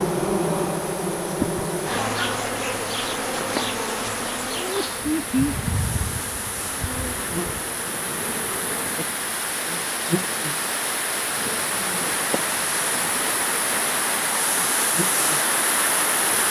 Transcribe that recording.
(no speech)